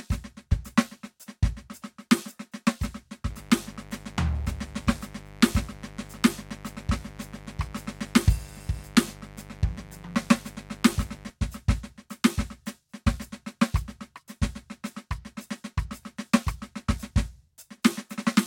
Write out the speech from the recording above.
(no speech)